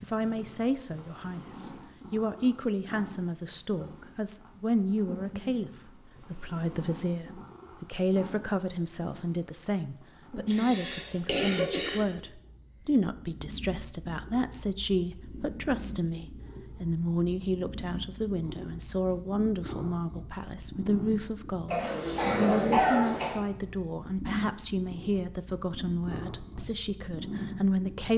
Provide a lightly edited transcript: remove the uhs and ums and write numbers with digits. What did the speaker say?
"If I may say so, your highness, you are equally handsome as a stork as when you were a caliph," replied the vizier. The caliph recovered himself and did the same, but neither could think of the magic word. "Do not be distressed about that," said she, "but trust to me." In the morning he looked out of the window and saw a wonderful marble palace with a roof of gold. "We will listen outside the door, and perhaps you may hear the forgotten word." So she could, and when the caliph